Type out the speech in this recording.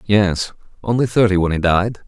Yes, only 30 when he died.